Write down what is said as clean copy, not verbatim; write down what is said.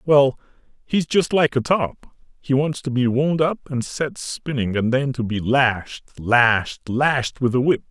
Well, he's just like a top. He wants to be wound up and set spinning and then to be lashed with a whip.